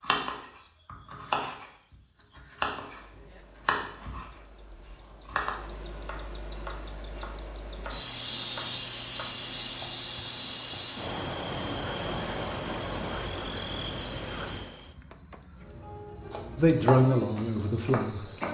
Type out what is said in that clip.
They drone along over the flow,